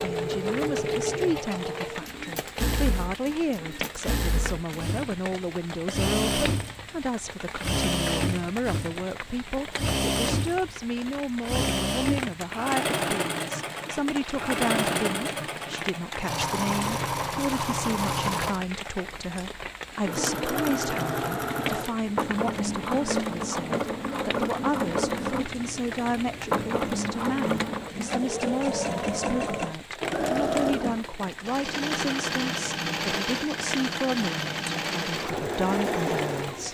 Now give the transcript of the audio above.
The engineer was at the street end of the factory. We hardly hear it except in summer weather when all the windows are open. And as for the continual murmur of the workpeople, it disturbs me no more than the humming of a hive of bees. Somebody took her down to dinner. She did not catch the name, nor did he seem much inclined to talk to her. I was surprised, however, to find from what Mr. Horsfield said that there were others who thought him so diametrically opposite a man as the Mr. Morrison he spoke about, who not only done quite right in this instance, but he did not see for a moment what he could have done otherwise.